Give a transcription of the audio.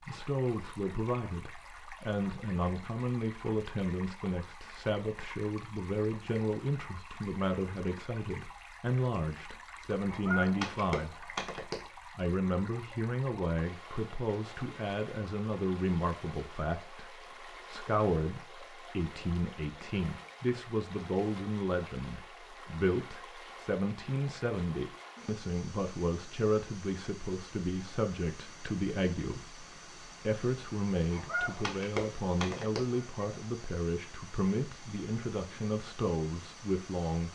The stalls were provided, and an uncommonly full attendance the next Sabbath showed the very general interest the matter had excited. Enlarged, 1795. I remember hearing a wag propose to add as another remarkable fact, scoured, 1818. This was the golden legend. Built, 1770. Missing but was charitably supposed to be subject to the ague. Efforts were made to prevail upon the elderly part of the parish to permit the introduction of stoves with long